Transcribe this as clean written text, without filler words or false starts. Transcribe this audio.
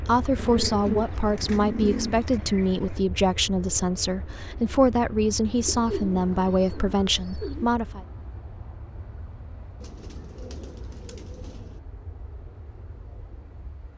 Author foresaw what parts might be expected to meet with the objection of the censor, and for that reason he softened them by way of prevention, modified.